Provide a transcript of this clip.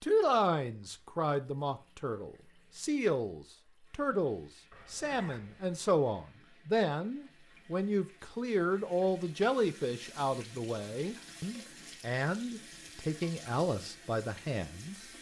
"2 lines!" cried the Mock Turtle. "Seals, turtles, salmon, and so on. Then, when you've cleared all the jellyfish out of the way," and taking Alice by the hand,